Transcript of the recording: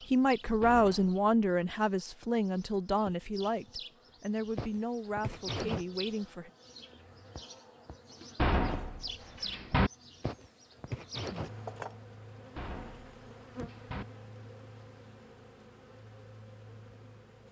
He might carouse and wander and have his fling until dawn if he liked, and there would be no wrathful Katy waiting for him.